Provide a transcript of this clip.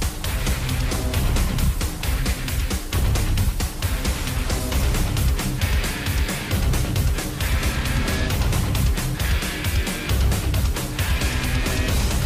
(no speech)